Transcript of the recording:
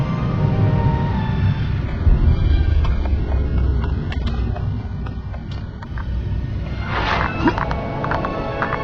(no speech)